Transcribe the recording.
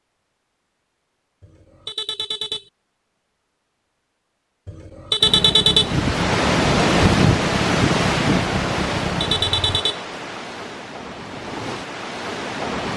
(no speech)